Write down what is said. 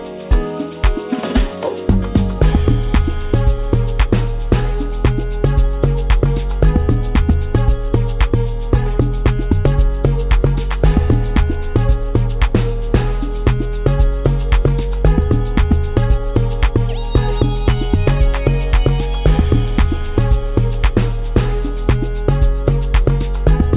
(no speech)